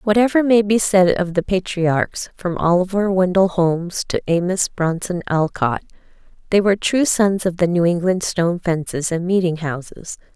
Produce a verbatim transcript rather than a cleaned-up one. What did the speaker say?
Whatever may be said of the patriarchs, from Oliver Wendell Holmes to Amos Bronson Alcott, they were true sons of the New England stone fences and meeting houses.